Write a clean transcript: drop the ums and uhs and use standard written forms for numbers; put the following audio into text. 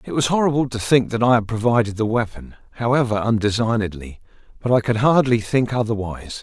It was horrible to think that I had provided the weapon, however undesignedly, but I could hardly think otherwise.